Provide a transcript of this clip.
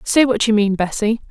Say what you mean, Bessie.